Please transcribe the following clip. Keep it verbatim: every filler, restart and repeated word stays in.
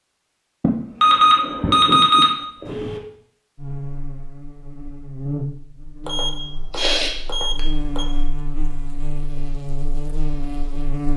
(no speech)